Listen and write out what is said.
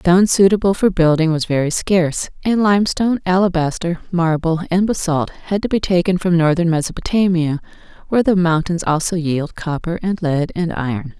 Stone suitable for building was very scarce, and limestone, alabaster, marble, and basalt had to be taken from northern Mesopotamia, where the mountains also yield copper and lead and iron.